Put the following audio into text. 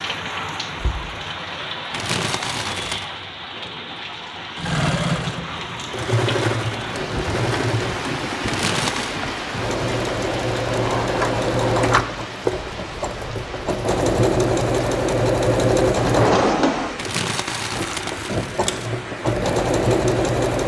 (no speech)